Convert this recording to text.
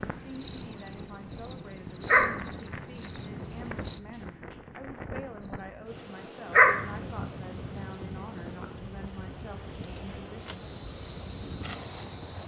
CE then incline celebrated the return of CC in an amorous manner. I would fail in what I owed to myself, and I thought that I was bound in honor not to lend myself to the imposition.